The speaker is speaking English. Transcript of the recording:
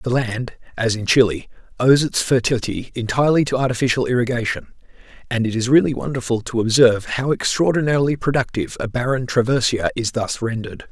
The land, as in Chile, owes its fertility entirely to artificial irrigation, and it is really wonderful to observe how extraordinarily productive a barren traversia is thus rendered.